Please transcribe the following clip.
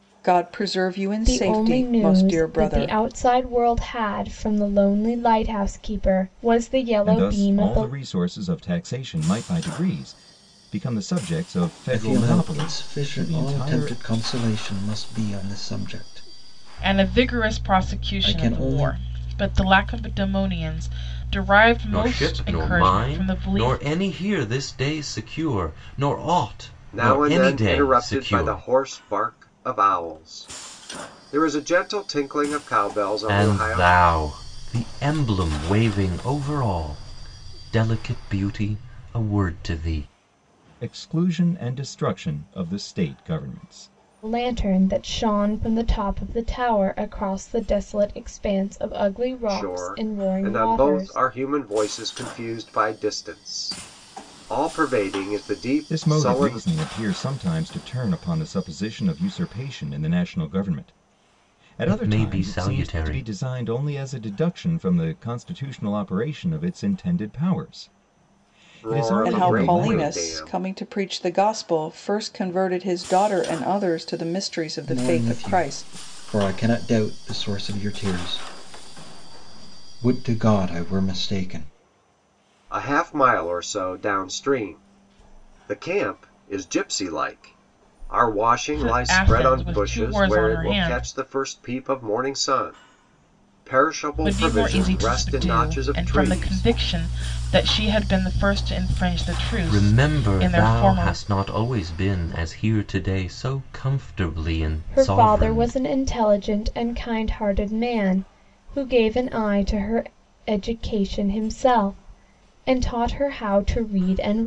God preserve you in safety, most dear brother. The only news that the outside world had from the lonely lighthouse keeper was the yellow beam of the... all the resources of taxation might by degrees become the subjects of federal monopoly. Insufficient. All attempted consolation must be on this subject. And a vigorous prosecution of the war. But the Lacedaemonians derived most encouragement from the belief... nor any here this day secure, nor aught, now and then interrupted by the hoarse bark of owls. There is a gentle tinkling of cowbells on the Ohio. And thou, the emblem waving over all, delicate beauty, a word to thee. Exclusion and destruction of the state governments. A lantern that shone from the top of the tower across the desolate expanse of ugly rocks and roaring waters. And on both are human voices confused by distance. All pervading is the deep, this mode of reasoning appears sometimes to turn upon the supposition of usurpation in the national government. At other times it seems to be designed only as a deduction from the constitutional operation of its intended powers. And how Paulinus, coming to preach the gospel, first converted his daughter and others to the mysteries of the faith of Christ. For I cannot doubt the source of your tears. Would to God I were mistaken. A half-mile or so downstream. The camp is gypsy-like. Our washing lies spread on bushes where it will catch the first peep of morning sun. Perishable provisions rest in notches of trees. And from the conviction that she had been the first to infringe the truth. Remember, thou hast not always been, as here today, so comfortably and sovereign. Her father was an intelligent and kind-hearted man, who gave an eye to her education himself, and taught her how to read and